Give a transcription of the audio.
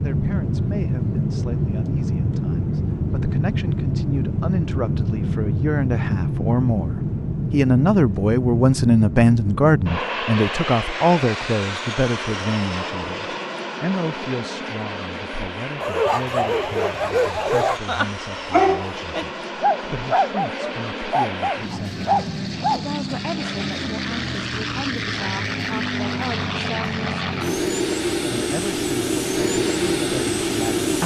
Their parents may have been slightly uneasy at times, but the connection continued uninterruptedly for a year and a half or more. He and another boy were once in an abandoned garden, and they took off all their clothes the better to examine each other. Emo feels strongly the poetic and elevated character of possible homosexual relationships, but he shrinks from appearing to consensuality. The girls were ever so much more anxious to attend the bazaar after they heard of the ceremonies. Ever since